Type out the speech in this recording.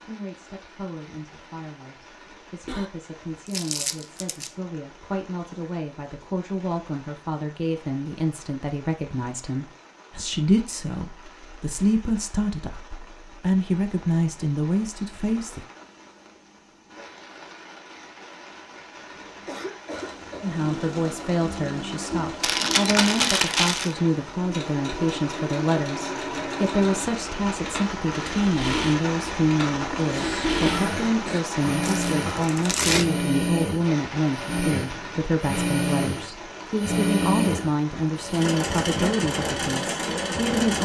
Henry stepped forward into the firelight. His purpose of concealing what he had said to Sylvia quite melted away by the cordial welcome her father gave him the instant that he recognized him. As she did so, the sleeper started up, and he recognized in the wasted face Somehow her voice failed her and she stopped. Although most that the Fosters knew the cause of their impatience for their letters, yet there was such tacit sympathy between them and those whom they employed, that Hector in person and Hustler almost believed when the old woman at length appeared with her basket of letters. He was giving all his mind to understanding the probabilities of the case, even his